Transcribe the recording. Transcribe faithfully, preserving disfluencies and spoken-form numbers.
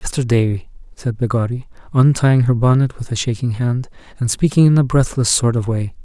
"Yesterday," said Bigori, untying her bonnet with a shaking hand, and speaking in a breathless sort of way.